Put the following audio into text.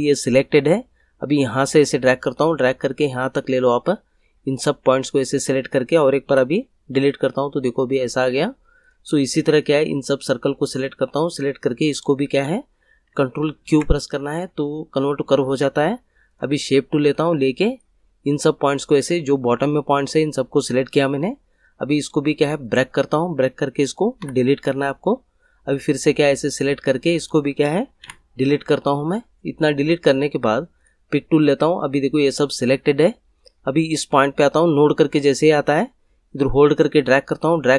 ये सिलेक्टेड है। अभी यहाँ से इसे ड्रैग करता हूँ, ड्रैग करके यहाँ तक ले लो आप इन सब पॉइंट्स को ऐसे सिलेक्ट करके, और एक बार अभी डिलीट करता हूँ तो देखो अभी ऐसा आ गया। सो इसी तरह क्या है, इन सब सर्कल को सिलेक्ट करता हूँ, सिलेक्ट करके इसको भी क्या है कंट्रोल Q प्रेस करना है तो कन्वर्ट टू कर्व हो जाता है। अभी शेप टूल लेता हूँ, लेके इन सब पॉइंट्स को ऐसे जो बॉटम में पॉइंट्स है इन सबको सिलेक्ट किया मैंने। अभी इसको भी क्या है ब्रेक करता हूँ, ब्रेक करके इसको डिलीट करना है आपको। अभी फिर से क्या है ऐसे सिलेक्ट करके इसको भी क्या है डिलीट करता हूँ मैं। इतना डिलीट करने के बाद पिक टूल लेता हूँ। अभी देखो ये सब सिलेक्टेड है। अभी इस पॉइंट पे आता हूँ, नोड करके जैसे ही आता है इधर होल्ड करके ड्रैग करता हूँ, ड्रैग